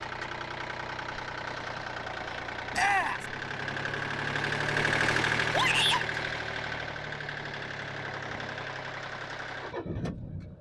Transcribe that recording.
(no speech)